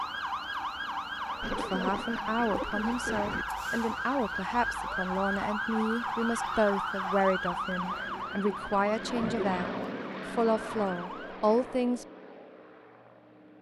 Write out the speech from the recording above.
But for half an hour upon himself, and an hour perhaps upon Lorna and me, we must both have wearied of him, and require change of air, full of floor, all things